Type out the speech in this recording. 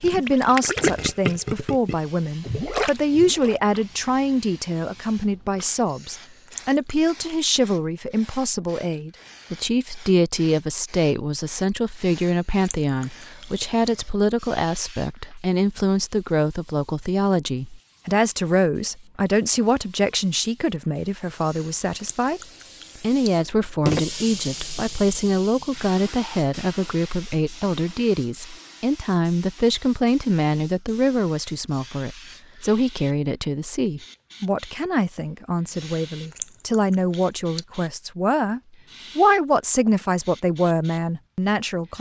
He had been asked such things before by women, but they usually added trying detail accompanied by sobs, and appealed to his chivalry for impossible aid. The chief deity of a state was a central figure in a pantheon, which had its political aspect and influenced the growth of local theology. And as to Rose, I don't see what objection she could have made if her father was satisfied. Enneads were formed in Egypt by placing a local god at the head of a group of 8 elder deities. In time, the fish complained to Manu that the river was too small for it, so he carried it to the sea. "What can I think," answered Waverley, "till I know what your requests were?" "Why, what signifies what they were, man? Natural